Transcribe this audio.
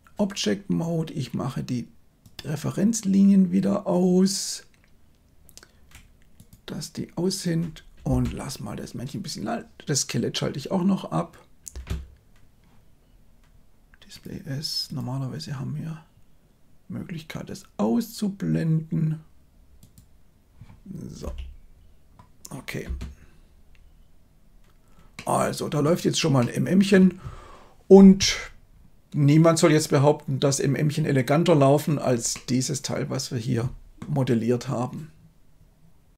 Object Mode, ich mache die Referenzlinien wieder aus, dass die aus sind und lass mal das Männchen ein bisschen alt. Das Skelett schalte ich auch noch ab. Display S, normalerweise haben wir Möglichkeit, das auszublenden. So, okay. Also, da läuft jetzt schon mal ein MMchen und niemand soll jetzt behaupten, dass MMchen eleganter laufen als dieses Teil, was wir hier modelliert haben.